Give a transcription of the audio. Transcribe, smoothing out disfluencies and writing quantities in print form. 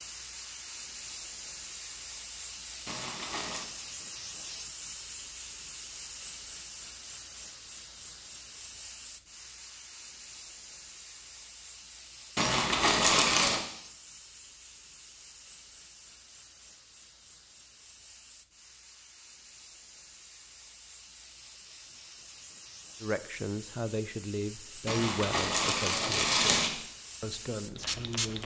Directions how they should live very well associated. Most guns can be moved